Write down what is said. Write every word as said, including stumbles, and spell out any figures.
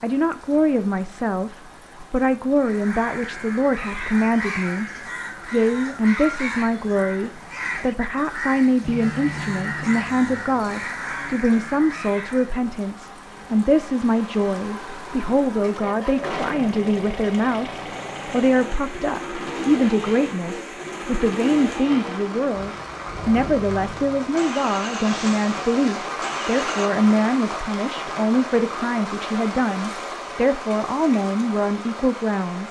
I do not glory of myself, but I glory in that which the Lord hath commanded me. Yea, and this is my glory, that perhaps I may be an instrument in the hand of God, to bring some soul to repentance. And this is my joy. Behold, O God, they cry unto thee with their mouths, for they are puffed up, even to greatness, with the vain things of the world. Nevertheless there was no law against a man's belief. Therefore a man was punished only for the crimes which he had done. Therefore all men were on equal ground.